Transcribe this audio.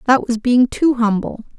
That was being too humble.